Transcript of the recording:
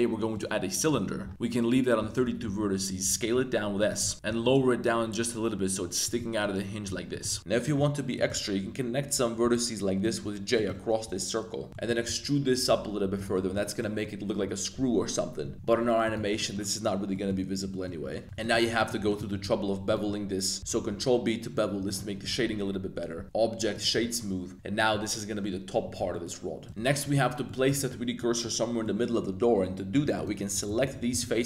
we're going to add a cylinder. We can leave that on 32 vertices, scale it down with S, and lower it down just a little bit so it's sticking out of the hinge like this. Now if you want to be extra, you can connect some vertices like this with J across this circle, and then extrude this up a little bit further, and that's going to make it look like a screw or something. But in our animation, this is not really going to be visible anyway. And now you have to go through the trouble of beveling this. So Control B to bevel this to make the shading a little bit better. Object, shade smooth, and now this is going to be the top part of this rod. Next, we have to place the 3D cursor somewhere in the middle of the door, and to do that, we can select these faces